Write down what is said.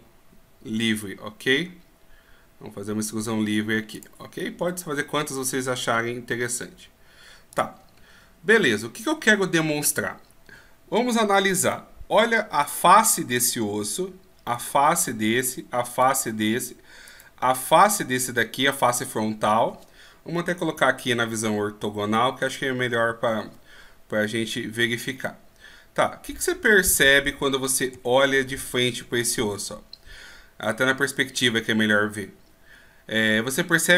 livre, ok? Vamos fazer uma exclusão livre aqui, ok? Pode fazer quantas vocês acharem interessante. Tá, beleza. O que eu quero demonstrar? Vamos analisar. Olha a face desse osso, a face desse, a face desse, a face desse daqui, a face frontal. Vamos até colocar aqui na visão ortogonal, que acho que é melhor para a gente verificar. Tá, o que você percebe quando você olha de frente para esse osso? Ó? Até na perspectiva que é melhor ver. Você percebe